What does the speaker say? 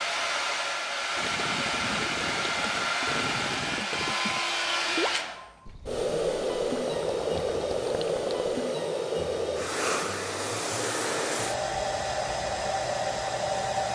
(no speech)